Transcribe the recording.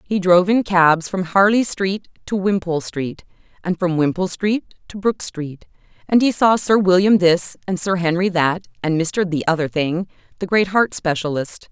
He drove in cabs from Harley Street to Wimpole Street, and from Wimpole Street to Brook Street, and he saw Sir William this and Sir Henry that and Mr. the other thing, the great heart specialist.